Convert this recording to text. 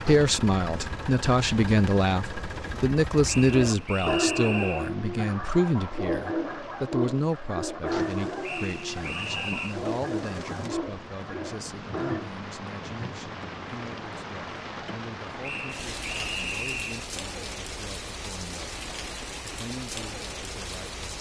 Pierre smiled. Natasha began to laugh. But Nicholas knitted his brows still more and began proving to Pierre that there was no prospect of any great change, and that all the danger he spoke of existed only in his imagination. Only the whole country was passing those winds before the